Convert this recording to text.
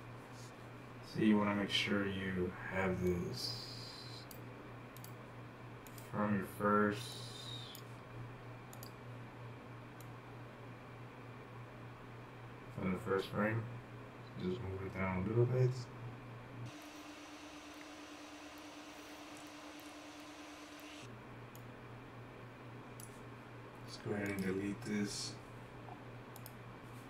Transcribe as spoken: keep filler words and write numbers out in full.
So you want to make sure you have this from your first from the first frame. Just move it down a little bit. Let's go ahead and delete this.